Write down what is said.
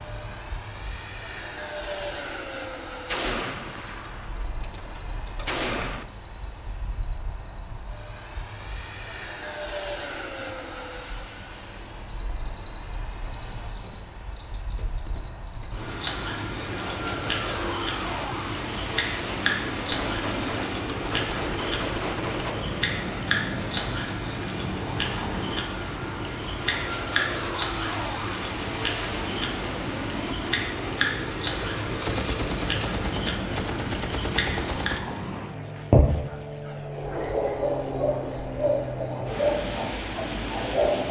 (no speech)